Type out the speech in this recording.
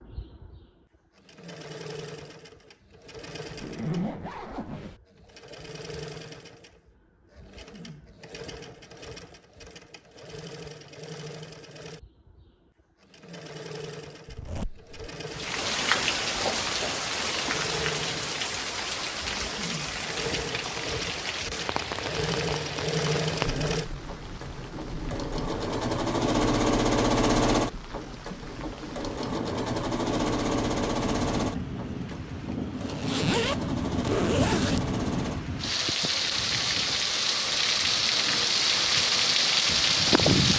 (no speech)